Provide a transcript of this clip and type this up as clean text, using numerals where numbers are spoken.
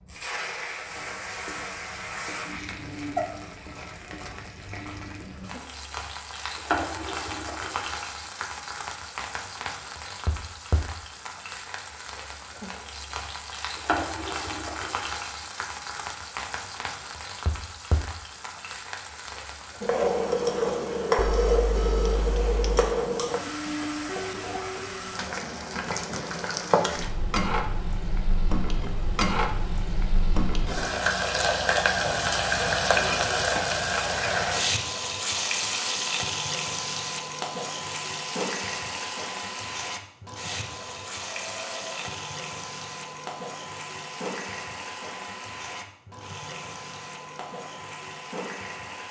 (no speech)